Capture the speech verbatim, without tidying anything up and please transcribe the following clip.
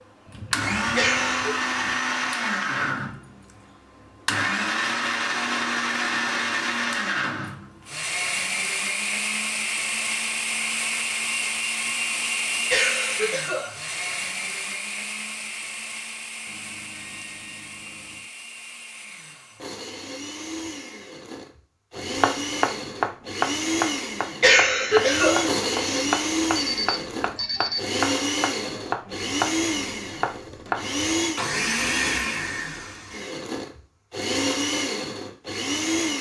(no speech)